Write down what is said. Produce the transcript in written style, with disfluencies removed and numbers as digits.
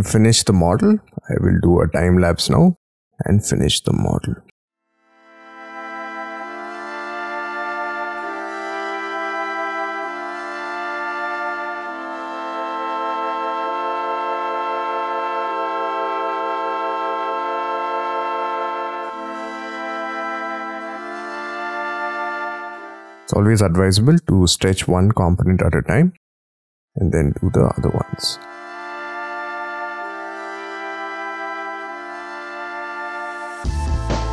finish the model. I will do a time lapse now and finish the model. It's always advisable to stretch one component at a time and then do the other ones.